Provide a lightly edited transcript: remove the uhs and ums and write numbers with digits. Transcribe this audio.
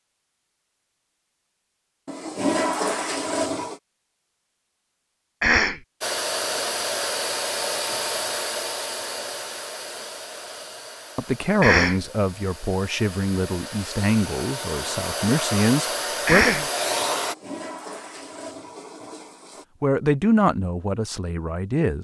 The carolings of your poor shivering little East Angles or South Mercians, where they do not know what a sleigh ride is.